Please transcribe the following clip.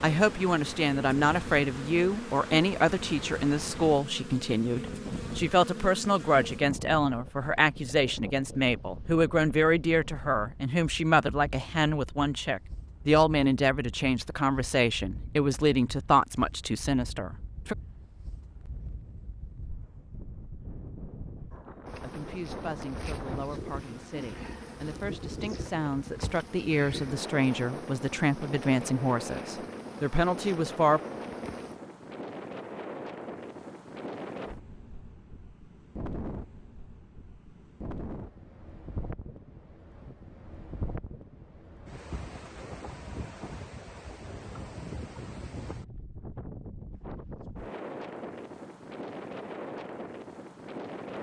I hope you understand that I'm not afraid of you or any other teacher in this school, she continued. She felt a personal grudge against Eleanor for her accusation against Mabel, who had grown very dear to her and whom she mothered like a hen with one chick. The old man endeavored to change the conversation. It was leading to thoughts much too sinister. A confused buzzing filled the lower part of the city, and the first distinct sounds that struck the ears of the stranger was the tramp of advancing horses. Their penalty was far